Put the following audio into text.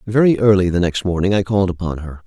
Very early the next morning I called upon her.